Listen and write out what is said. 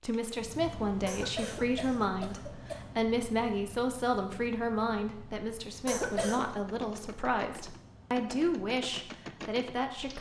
To Mr. Smith one day she freed her mind, and Miss Maggie so seldom freed her mind that Mr. Smith was not a little surprised. I do wish that if that should